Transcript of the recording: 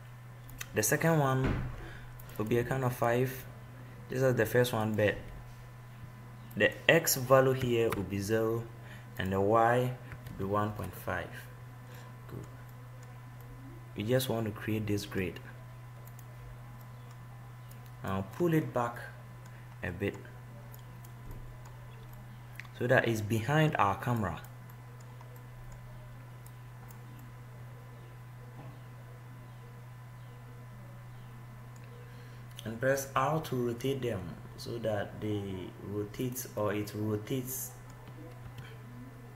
The second one will be a count of 5. This is the first one, but the x value here will be 0 and the y will be 1.5. Good. We just want to create this grid. Now pull it back a bit so that it's behind our camera. And press R to rotate them so that they rotate, or it rotates